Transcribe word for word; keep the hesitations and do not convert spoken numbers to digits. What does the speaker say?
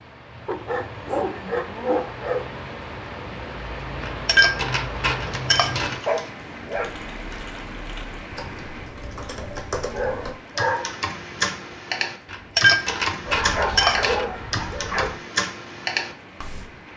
(no speech)